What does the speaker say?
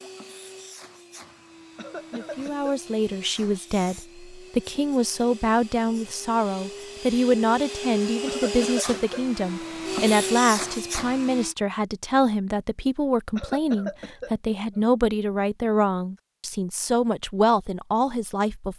A few hours later she was dead. The king was so bowed down with sorrow that he would not attend even to the business of the kingdom, and at last his prime minister had to tell him that the people were complaining that they had nobody to right their wrong. He had seen so much wealth in all his life before.